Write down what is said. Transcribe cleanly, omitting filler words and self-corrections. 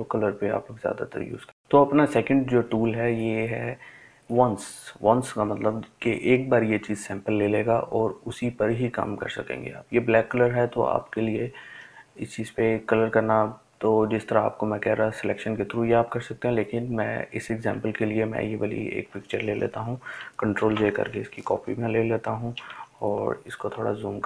Colour पे आप लोग ज़्यादातर यूज़ करें। तो अपना सेकंड जो टूल है ये है वंस का मतलब कि एक बार ये चीज़ सैंपल ले लेगा और उसी पर ही काम कर सकेंगे आप। ये ब्लैक कलर है तो आपके लिए इस चीज़ पे कलर करना, तो जिस तरह आपको मैं कह रहा सिलेक्शन के थ्रू ये आप कर सकते हैं, लेकिन मैं इस एग्जांपल के लिए मैं ये वाली एक पिक्चर ले लेता हूँ, Ctrl J करके इसकी कॉपी में ले लेता हूँ और इसको थोड़ा जूम